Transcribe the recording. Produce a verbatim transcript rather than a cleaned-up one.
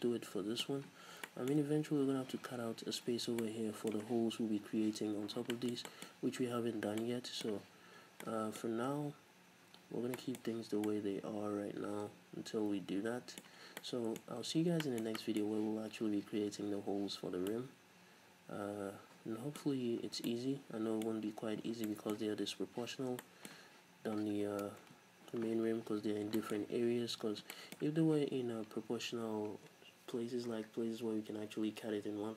do it for this one. I mean, eventually we're going to have to cut out a space over here for the holes we'll be creating on top of these, which we haven't done yet. So uh, for now, we're going to keep things the way they are right now until we do that. So I'll see you guys in the next video where we'll actually be creating the holes for the rim. Uh, and hopefully it's easy. I know it won't be quite easy because they are disproportional than the, uh, the main rim, because they're in different areas. Because if they were in uh, proportional places, like places where we can actually cut it in one